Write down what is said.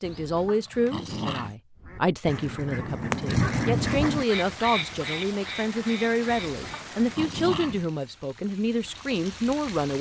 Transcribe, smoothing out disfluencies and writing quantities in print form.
instinct is always true, said I'd thank you for another cup of tea. Yet strangely enough, dogs generally make friends with me very readily, and the few children to whom I've spoken have neither screamed nor run away.